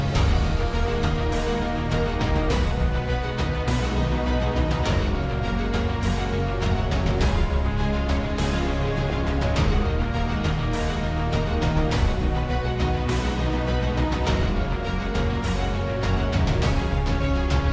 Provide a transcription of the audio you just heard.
(no speech)